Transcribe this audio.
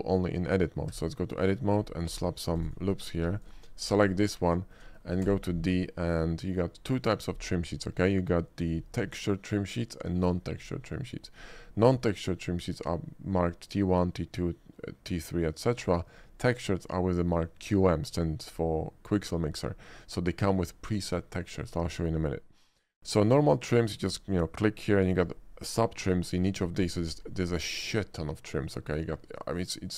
only in edit mode. So let's go to edit mode and slap some loops here. Select this one and go to D, and you got two types of trim sheets. Okay, you got the texture trim sheets and non-texture trim sheets. Non-texture trim sheets are marked T1, T2, T3, etc. Textures are with the mark QM, stands for Quixel Mixer. So they come with preset textures. I'll show you in a minute. So normal trims, you just click here and you got sub trims in each of these. So there's a shit ton of trims. Okay, you got, I mean, it's